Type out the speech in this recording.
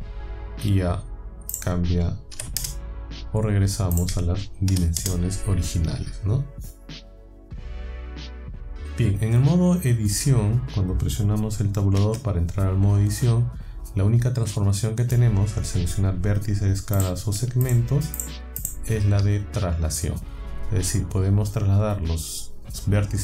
y ya cambia o regresamos a las dimensiones originales, ¿no? Bien, en el modo edición, cuando presionamos el tabulador para entrar al modo edición, la única transformación que tenemos al seleccionar vértices, caras o segmentos es la de traslación. Es decir, podemos trasladar los vértices